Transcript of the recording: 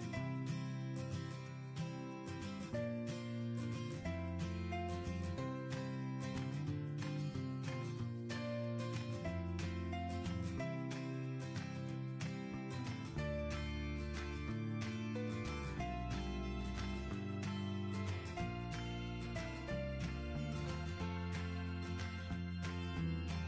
(no speech)